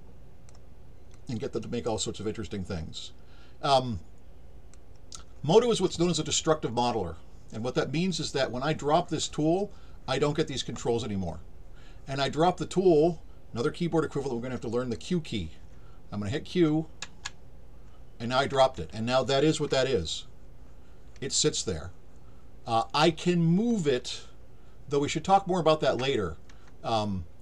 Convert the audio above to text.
and get them to make all sorts of interesting things. Modo is what's known as a destructive modeler. And what that means is that when I drop this tool, I don't get these controls anymore. And I drop the tool, another keyboard equivalent, we're going to have to learn the Q key. I'm going to hit Q, and now I dropped it. And now that is what that is. It sits there. I can move it, though we should talk more about that later.